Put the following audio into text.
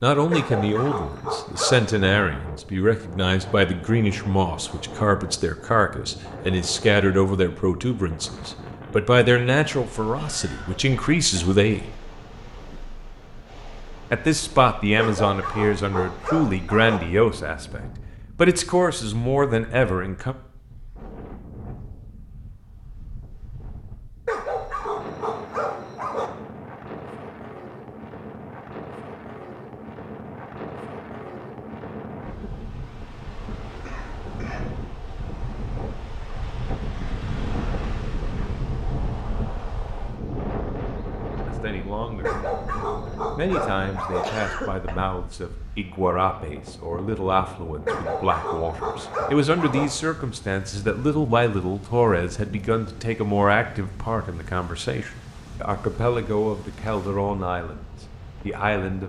Not only can the old ones, the centenarians, be recognized by the greenish moss which carpets their carcass and is scattered over their protuberances, but by their natural ferocity, which increases with age. At this spot, the Amazon appears under a truly grandiose aspect, but its course is more than ever encompassed. Any longer. Many times they passed by the mouths of iguarapes, or little affluents with black waters. It was under these circumstances that little by little Torres had begun to take a more active part in the conversation. The archipelago of the Calderon Islands, the island of